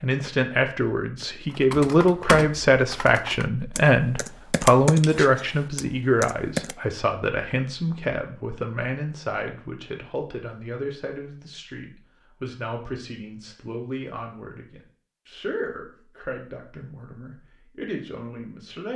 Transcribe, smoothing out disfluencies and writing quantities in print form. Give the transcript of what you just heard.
An instant afterwards, he gave a little cry of satisfaction, and, following the direction of his eager eyes, I saw that a hansom cab with a man inside, which had halted on the other side of the street, was now proceeding slowly onward again. "Sir," cried Dr. Mortimer, "it is only Miss